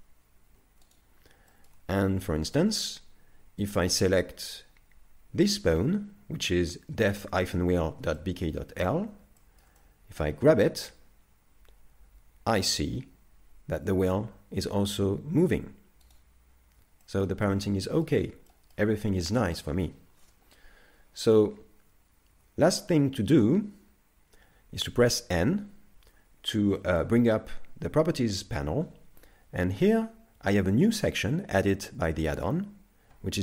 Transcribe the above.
And for instance, if I select this bone, which is def-wheel.bk.l, if I grab it, I see that the wheel is also moving. So the parenting is okay. Everything is nice for me. So last thing to do is to press N to bring up the properties panel. And here I have a new section added by the add-on,